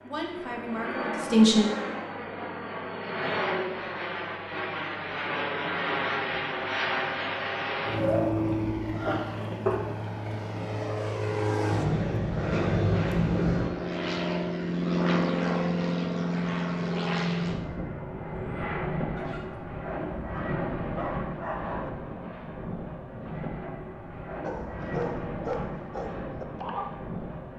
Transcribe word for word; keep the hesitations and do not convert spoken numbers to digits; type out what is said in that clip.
One quite remarkable distinction